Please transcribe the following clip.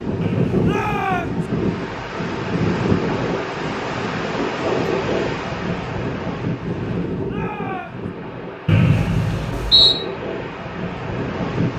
(no speech)